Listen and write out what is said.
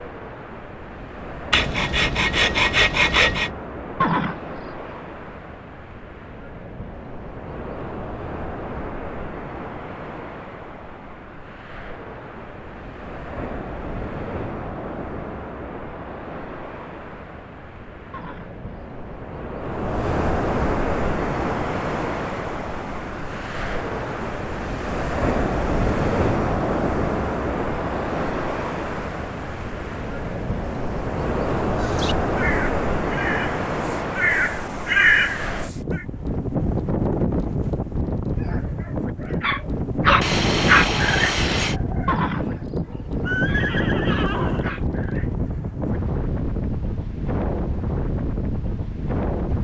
(no speech)